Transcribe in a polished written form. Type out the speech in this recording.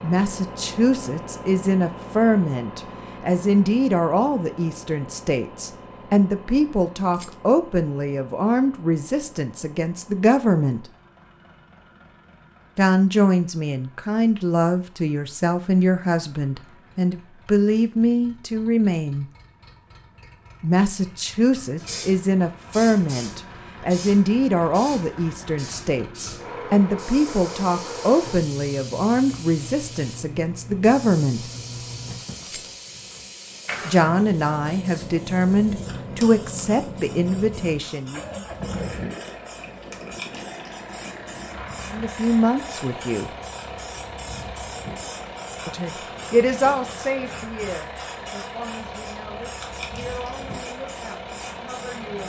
Massachusetts is in a ferment, as indeed are all the eastern states, and the people talk openly of armed resistance against the government. Don joins me in kind love to yourself and your husband, and believe me to remain. Massachusetts is in a ferment, as indeed are all the eastern states, and the people talk openly of armed resistance against the government. John and I have determined to accept the invitation in a few months with you. It is all safe here, as long as we know that we are all on the lookout to cover you